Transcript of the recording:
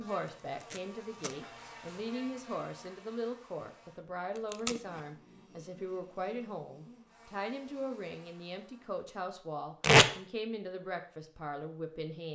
horseback came to the gate, and leading his horse into the little court, with the bridle over his arm, as if he were quite at home, tied him to a ring in the empty coach house wall, and came into the breakfast parlour, whip in hand.